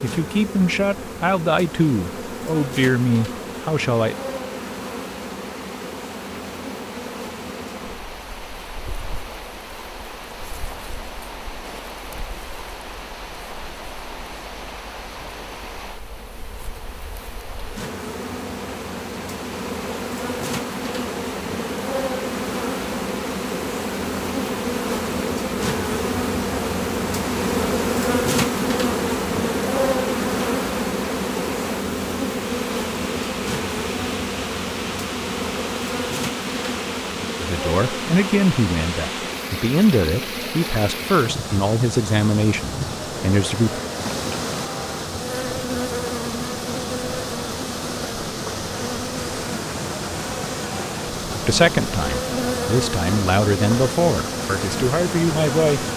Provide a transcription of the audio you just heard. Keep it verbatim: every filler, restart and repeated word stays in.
If you keep him shut, I'll die too. Oh dear me, how shall I... And again he ran back. At the end of it, he passed first in all his examinations, and his re- the second time, this time louder than before. Work is too hard for you, my boy.